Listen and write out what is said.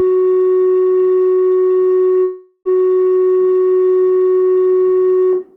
(no speech)